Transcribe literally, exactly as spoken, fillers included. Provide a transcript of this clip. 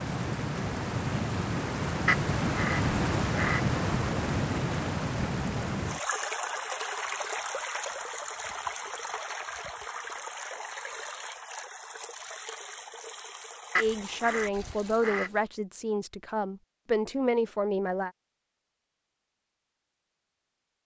Vague, shuddering foreboding of wretched scenes to come, been too many for me, my lad.